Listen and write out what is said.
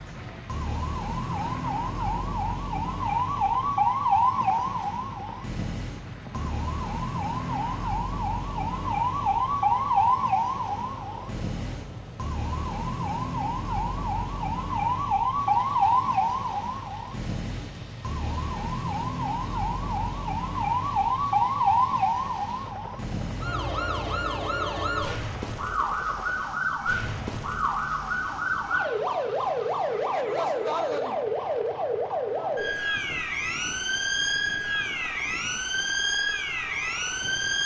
(no speech)